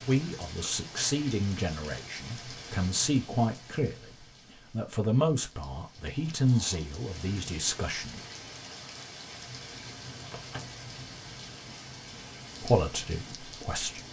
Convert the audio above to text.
we of the succeeding generation can see quite clearly that for the most part the heat and zeal of these discussions, qualitative questions,